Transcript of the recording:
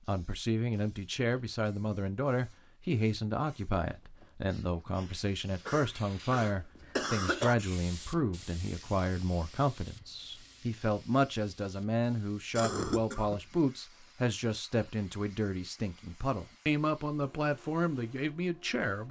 On perceiving an empty chair beside the mother and daughter, he hastened to occupy it, and though conversation at first hung fire, things gradually improved and he acquired more confidence. He felt much as does a man who, shod with well-polished boots, has just stepped into a dirty, stinking puddle. "Came up on the platform, they gave me a chair.